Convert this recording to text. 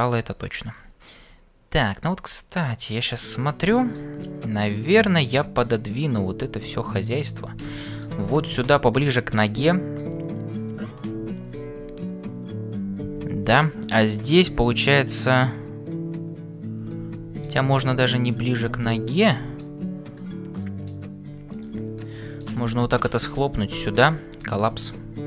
это точно. Так, ну вот, кстати, я сейчас смотрю. Наверное, я пододвину вот это все хозяйство вот сюда, поближе к ноге. Да, а здесь, получается... Хотя можно даже не ближе к ноге. Можно вот так это схлопнуть сюда. Коллапс.